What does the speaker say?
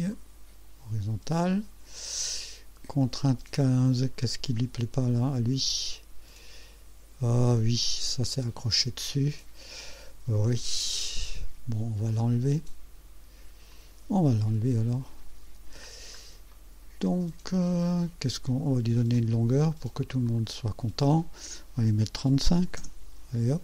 horizontale. Contrainte 15, qu'est-ce qui lui plaît pas là à lui? Ah oui, ça c'est accroché dessus. Oui. Bon, on va l'enlever. On va l'enlever alors. Donc, qu'est-ce qu'on va lui donner une longueur pour que tout le monde soit content. On va lui mettre 35. Allez hop.